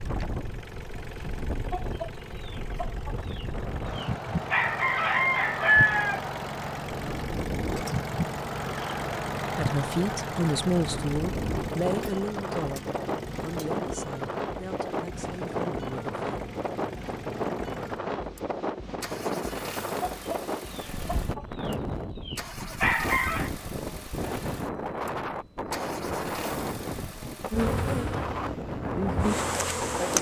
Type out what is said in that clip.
At her feet, on a small stool, lay a long dog. On the other side, knelt Alexei Ivanovich.